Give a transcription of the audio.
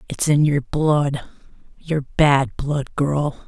It's in your blood. Your bad blood, girl.